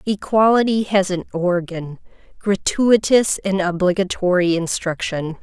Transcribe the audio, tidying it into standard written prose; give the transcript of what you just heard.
Equality has an organ: gratuitous and obligatory instruction.